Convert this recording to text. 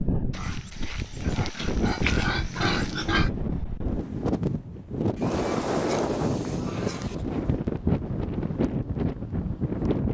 (no speech)